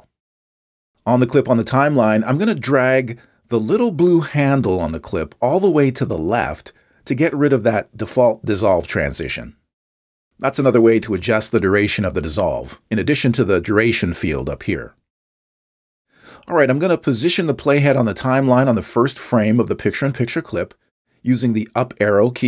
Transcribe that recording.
On the clip on the timeline, I'm going to drag the little blue handle on the clip all the way to the left to get rid of that default dissolve transition. That's another way to adjust the duration of the dissolve, in addition to the duration field up here. All right, I'm going to position the playhead on the timeline on the first frame of the picture-in-picture clip using the up arrow key.